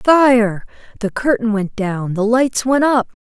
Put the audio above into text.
Fire! The curtain went down, the lights went up.